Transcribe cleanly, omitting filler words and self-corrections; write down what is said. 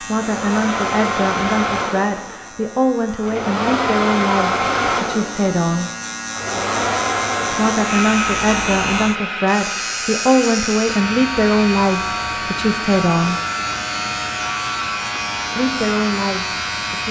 Mother and Uncle Edgar and Uncle Fred, they all went away and lived their own lives, but she stayed on. Mother and Uncle Edgar and Uncle Fred, they all went away and lived their own lives, but she stayed on. Lived their own lives.